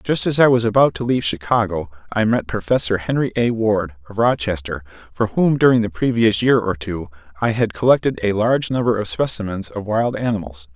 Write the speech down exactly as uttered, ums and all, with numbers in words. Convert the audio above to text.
Just as I was about to leave Chicago, I met Professor Henry A. Ward of Rochester, for whom during the previous year or two I had collected a large number of specimens of wild animals.